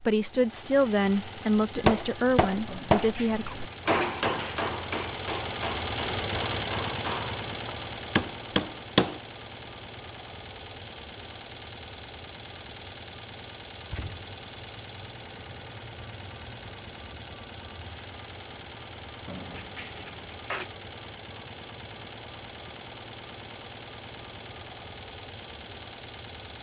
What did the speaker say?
But he stood still then, and looked at Mr. Irwin, as if he had...